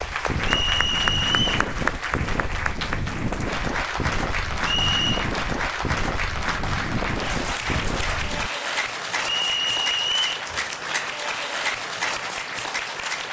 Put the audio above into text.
(no speech)